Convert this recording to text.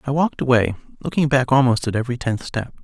I walked away, looking back almost at every 10th step.